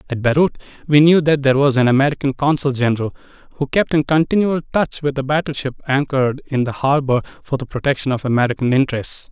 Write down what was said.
At Beirut, we knew that there was an American consul general who kept in continual touch with the battleship anchored in the harbor for the protection of American interests.